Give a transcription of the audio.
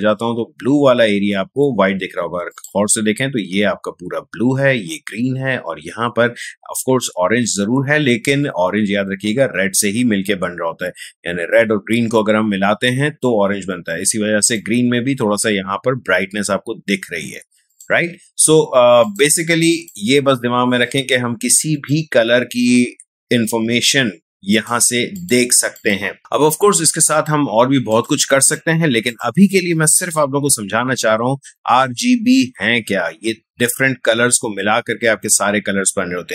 जाता हूँ तो ब्लू वाला एरिया आपको व्हाइट दिख रहा होगा। गौर से देखें तो ये आपका पूरा ब्लू है, ये ग्रीन है और यहाँ पर ऑफ कोर्स ऑरेंज जरूर है, लेकिन ऑरेंज याद रखिएगा रेड से ही मिलके बन रहा होता है, यानी रेड और ग्रीन को अगर हम मिलाते हैं तो ऑरेंज बनता है। इसी वजह से ग्रीन में भी थोड़ा सा यहाँ पर ब्राइटनेस आपको दिख रही है, राइट। सो बेसिकली ये बस दिमाग में रखें कि हम किसी भी कलर की इंफॉर्मेशन यहां से देख सकते हैं। अब ऑफ कोर्स इसके साथ हम और भी बहुत कुछ कर सकते हैं, लेकिन अभी के लिए मैं सिर्फ आप लोगों को समझाना चाह रहा हूं RGB है क्या। ये डिफरेंट कलर्स को मिला करके आपके सारे कलर्स बन रहे होते हैं।